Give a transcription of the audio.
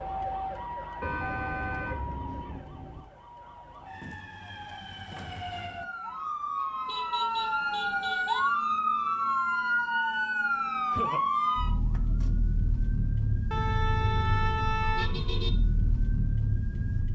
(no speech)